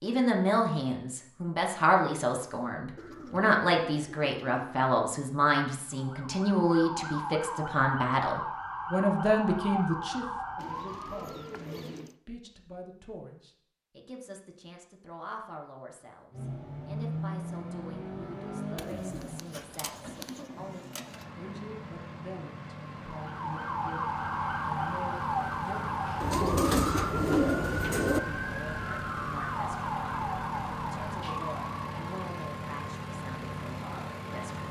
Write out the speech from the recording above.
Even the mill hands, whom Bess Harley so scorned, were not like these great rough fellows whose minds seemed continually to be fixed upon battle. One of them became the chief of the great party and was impeached by the Tories. It gives us the chance to throw off our lower selves, and if by so doing we reduce the race to a single sex, only